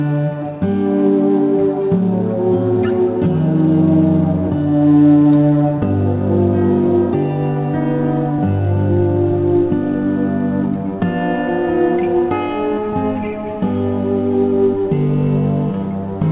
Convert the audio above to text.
(no speech)